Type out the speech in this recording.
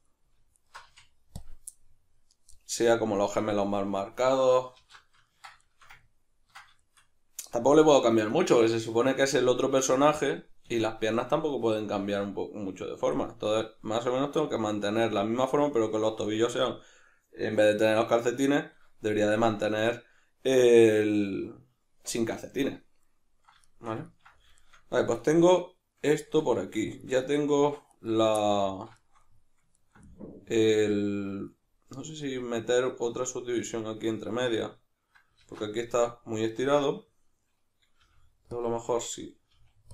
Sea como los gemelos más marcados. Tampoco le puedo cambiar mucho, porque se supone que es el otro personaje y las piernas tampoco pueden cambiar mucho de forma. Entonces, más o menos tengo que mantener la misma forma, pero que los tobillos sean, en vez de tener los calcetines, debería de mantener sin calcetines. ¿Vale? Vale, pues tengo esto por aquí. Ya tengo no sé si meter otra subdivisión aquí entre medias, porque aquí está muy estirado. A lo mejor sí.